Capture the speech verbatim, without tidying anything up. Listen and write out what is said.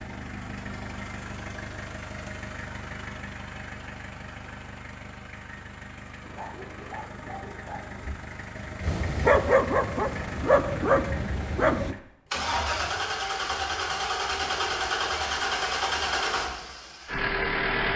(no speech)